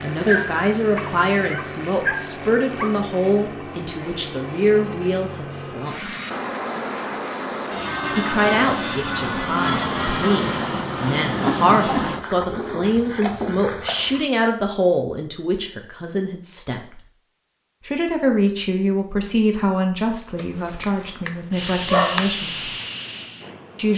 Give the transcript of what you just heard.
Another geyser of fire and smoke spurted from the hole into which the rear wheel had slumped. He cried out with surprise and pain, and then, horrified, saw the flames and smoke shooting out of the hole into which her cousin had stepped. Should it ever reach you, you will perceive how unjustly you have charged me with neglecting your wishes.